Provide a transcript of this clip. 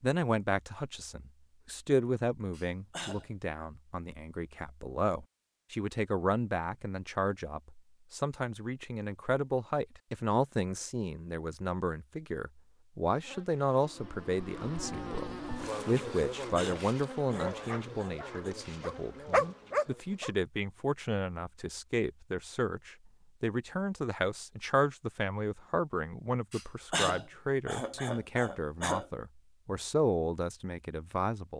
Then I went back to Hutchison, who stood without moving, looking down on the angry cat below. She would take a run back and then charge up, sometimes reaching an incredible height. If in all things seen there was number and figure, why should they not also pervade the unseen world, with which, by their wonderful and unchangeable nature, they seem to hold commune? The fugitive being fortunate enough to escape their search, they returned to the house and charged the family with harboring one of the proscribed traitors, assuming the character of an author, or so old as to make it advisable